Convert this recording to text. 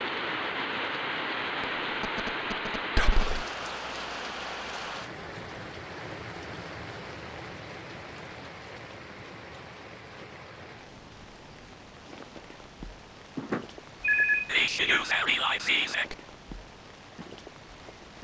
Please use any live music.